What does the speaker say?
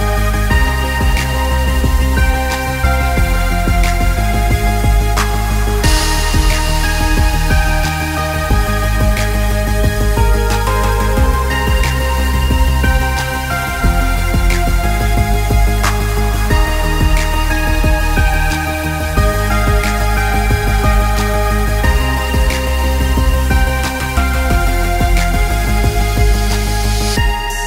(no speech)